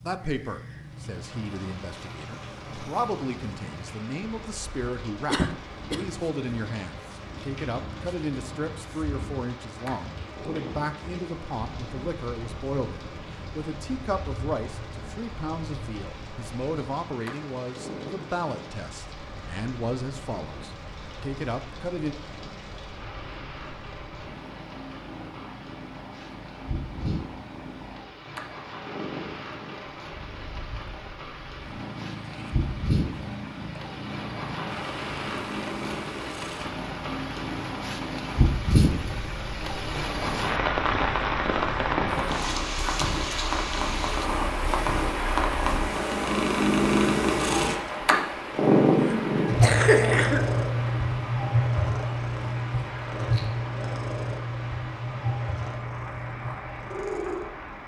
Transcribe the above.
That paper, says he to the investigator, probably contains the name of the spirit who rapped. Please hold it in your hands. Take it up, cut it into strips 3 or 4 inches long. Put it back into the pot with the liquor it was boiled in. With a teacup of rice to 3 pounds of veal. His mode of operating was the ballot test, and was as follows. Take it up, cut it in...